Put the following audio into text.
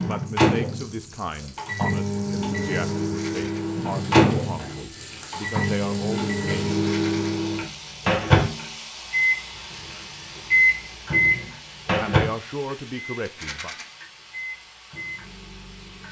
But mistakes of this kind, honest, enthusiastic mistakes, are so harmful, because they are always painful. And they are sure to be corrected, but